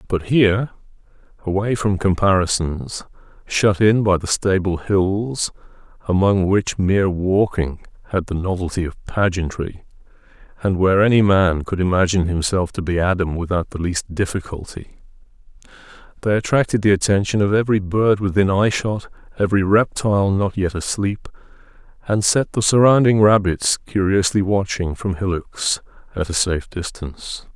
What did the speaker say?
But here, away from comparisons, shut in by the stable hills, among which mere walking had the novelty of pageantry, and where any man could imagine himself to be Adam without the least difficulty, they attracted the attention of every bird within eyeshot, every reptile not yet asleep, and set the surrounding rabbits curiously watching from hillocks at a safe distance.